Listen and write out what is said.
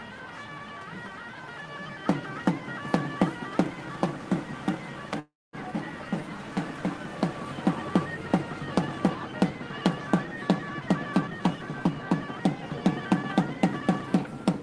(no speech)